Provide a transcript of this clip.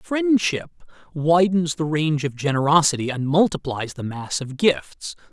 Friendship widens the range of generosity and multiplies the mass of gifts.